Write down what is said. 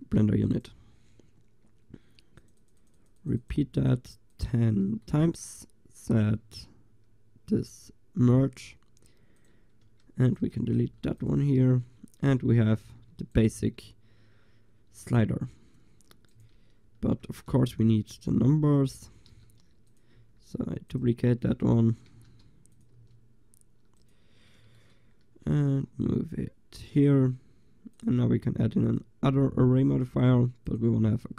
Blender unit. Repeat that 10 times, set this merge, and we can delete that one here, and we have the basic slider. But of course we need the numbers, so I duplicate that one and move it here, and now we can add in another array modifier, but we want to have a